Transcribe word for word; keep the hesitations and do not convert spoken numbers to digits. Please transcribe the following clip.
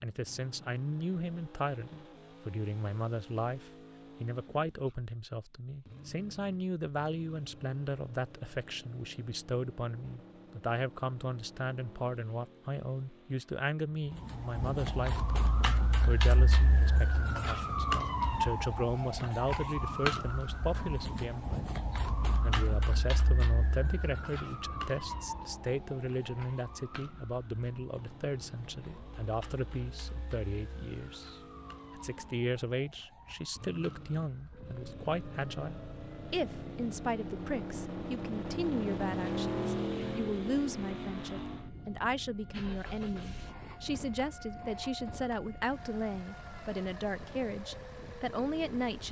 and it is since I knew him entirely, for during my mother's life he never quite opened himself to me. Since I knew the value and splendor of that affection which he bestowed upon me, that I have come to understand and pardon what my own used to anger me in my mother's lifetime, her jealousy respecting my husband's love. The Church of Rome was undoubtedly the first and most populous of the empire, and we are possessed of an authentic record which attests the state of religion in that city about the middle of the third century, and after a peace of thirty-eight years. At sixty years of age, she still looked young and was quite agile. If, in spite of the pricks, you continue your bad actions, you will lose my friendship, and I shall become your enemy. She suggested that she should set out without delay, but in a dark carriage, that only at night